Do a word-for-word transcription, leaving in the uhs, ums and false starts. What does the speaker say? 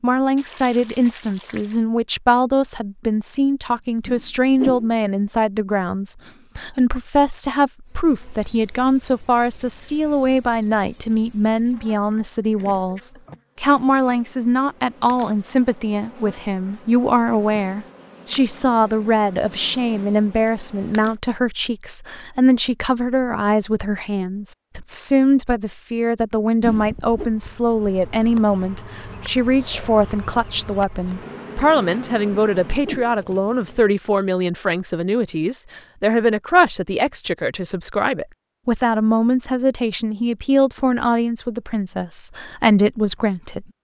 Marlanx cited instances in which Baldos had been seen talking to a strange old man inside the grounds, and professed to have proof that he had gone so far as to steal away by night to meet men beyond the city walls. Count Marlanx is not at all in sympathy with him, you are aware. She saw the red of shame and embarrassment mount to her cheeks, and then she covered her eyes with her hands. Consumed by the fear that the window might open slowly at any moment, she reached forth and clutched the weapon. Parliament having voted a patriotic loan of thirty-four million francs of annuities, there had been a crush at the Exchequer to subscribe it. Without a moment's hesitation, he appealed for an audience with the princess, and it was granted.